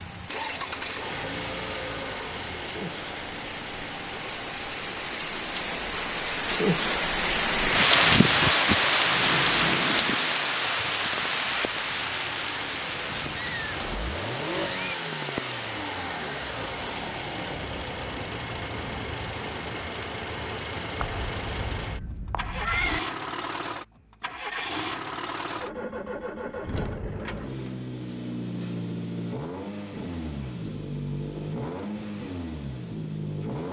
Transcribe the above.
(no speech)